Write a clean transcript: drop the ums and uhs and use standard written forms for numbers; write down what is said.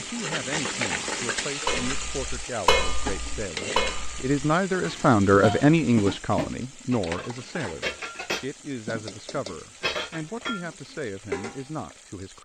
If you have any plans to replace in this portrait gallery of great sailors, it is neither as founder of any English colony, nor as a sailor. It is as a discoverer, and what we have to say of him is not to his credit.